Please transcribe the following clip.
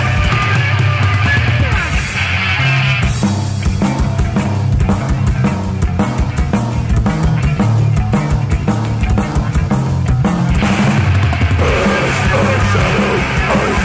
(no speech)